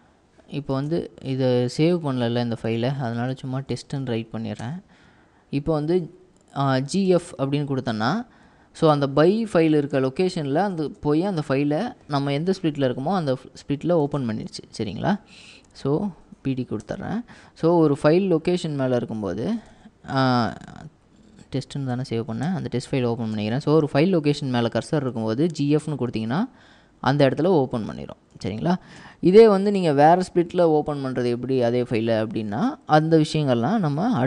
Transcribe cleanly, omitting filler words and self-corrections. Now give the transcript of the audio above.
இப்போ வந்து இதை சேவ் பண்ணல இந்த ஃபைலை, அதனால் சும்மா டெஸ்ட்டுன்னு ரைட் பண்ணிடுறேன். இப்போ வந்து GF அப்படின்னு கொடுத்தோன்னா ஸோ அந்த பை ஃபைல் இருக்க லொக்கேஷனில் அந்த போய் அந்த ஃபைலை நம்ம எந்த ஸ்ப்ளிட்டில் இருக்குமோ அந்த ஸ்ப்ளிட்டில் ஓப்பன் பண்ணிடுச்சு. சரிங்களா? ஸோ PD கொடுத்துட்றேன். ஸோ ஒரு ஃபைல் லொக்கேஷன் மேலே இருக்கும்போது டெஸ்ட்டுன்னு தானே சேவ் பண்ணேன், அந்த டெஸ்ட் ஃபைல் ஓப்பன் பண்ணிக்கிறேன். ஸோ ஒரு ஃபைல் லொக்கேஷன் மேலே கர்சர் இருக்கும்போது GFன்னு கொடுத்திங்கன்னா அந்த இடத்துல ஓப்பன் பண்ணிடும். சரிங்களா? இதே வந்து நீங்கள் வேறு ஸ்ப்ளிட்டில் ஓப்பன் பண்ணுறது எப்படி அதே ஃபைலை அப்படின்னா அந்த விஷயங்கள்லாம் நம்ம